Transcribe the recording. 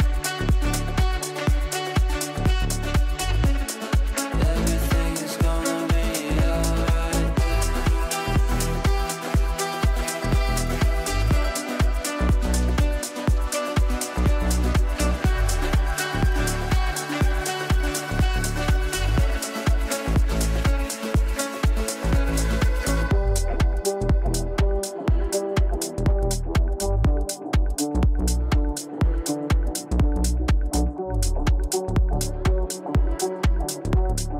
(no speech)